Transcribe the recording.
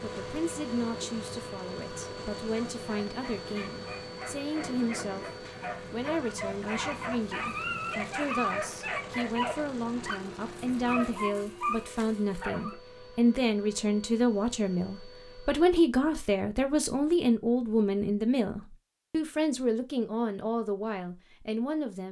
But the prince did not choose to follow it, but went to find other game, saying to himself, "When I return, I shall find you." After thus, he went for a long time up and down the hill, but found nothing, and then returned to the watermill. But when he got there was only an old woman in the mill. 2 friends were looking on all the while, and one of them